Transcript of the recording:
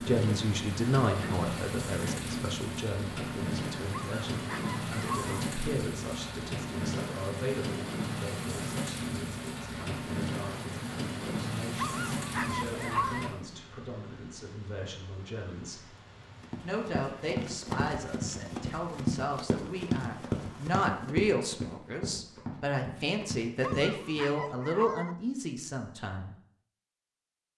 Germans usually deny, however, that there is a special German mechanism to inversion, and it doesn't appear that such statistics are available, therefore such statistics have been regarded as approximations to show any pronounced predominance of inversion among Germans. No doubt they despise us and tell themselves that we are not real smokers, but I fancy that they feel a little uneasy sometimes.